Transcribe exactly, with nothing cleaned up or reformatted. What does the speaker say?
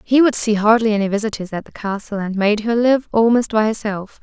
He would see hardly any visitors at the castle and made her live almost by herself.